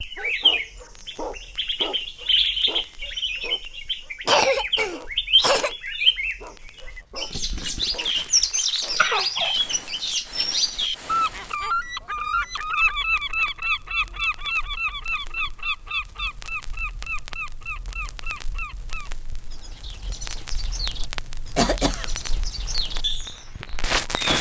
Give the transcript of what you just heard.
(no speech)